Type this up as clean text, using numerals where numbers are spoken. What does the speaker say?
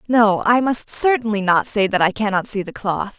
No, I must certainly not say that I cannot see the cloth.